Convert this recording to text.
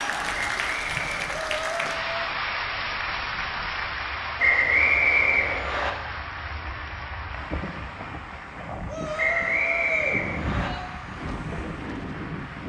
(no speech)